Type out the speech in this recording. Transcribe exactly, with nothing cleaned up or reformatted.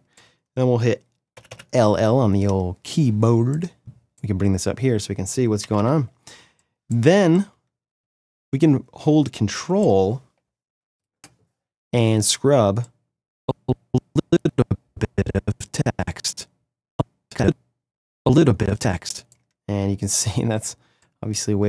Then we'll hit L L on the old keyboard. We can bring this up here so we can see what's going on. Then we can hold Control and scrub a little bit of text. Kind of a little bit of text. And you can see that's obviously way